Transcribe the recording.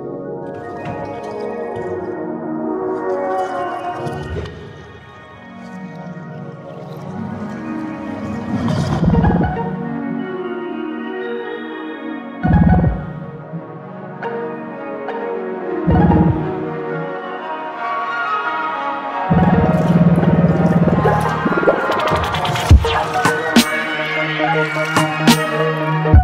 (no speech)